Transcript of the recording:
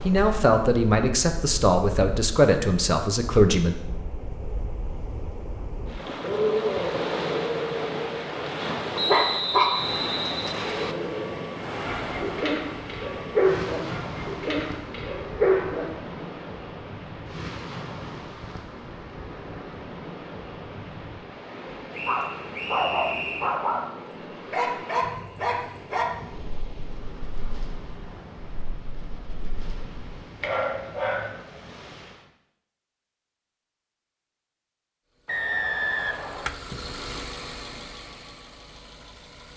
He now felt that he might accept the stall without discredit to himself as a clergyman.